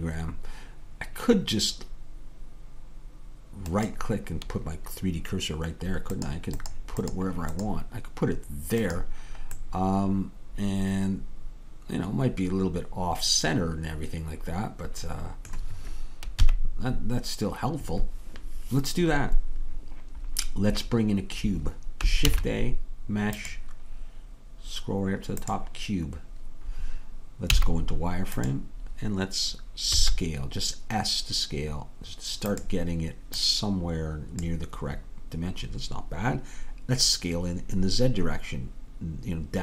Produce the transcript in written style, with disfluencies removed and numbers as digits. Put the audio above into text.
I could just right click and put my 3D cursor right there, couldn't I? I could put it wherever I want. I could put it there, and you know, it might be a little bit off center and everything like that, but that's still helpful. Let's do that. Let's bring in a cube. Shift A, mesh, scroll right up to the top, cube. Let's go into wireframe and let's scale, just S to scale, just start getting it somewhere near the correct dimensions. It's not bad. Let's scale in the Z direction, you know, down